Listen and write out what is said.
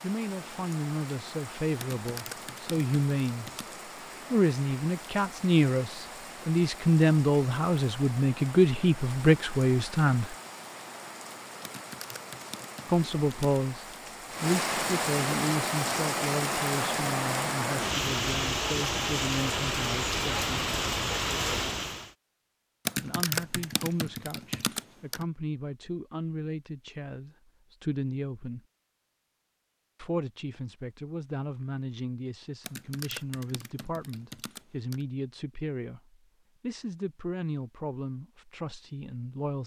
You may not find another so favourable, so humane. There isn't even a cat near us, and these condemned old houses would make a good heap of bricks where you stand. Constable paused. Least flicker of an innocent self-laudatory smile invested his face, giving him something like expression. An unhappy, homeless couch, accompanied by 2 unrelated chairs, stood in the open. For the Chief Inspector was that of managing the Assistant Commissioner of his department, his immediate superior. This is the perennial problem of trusty and loyal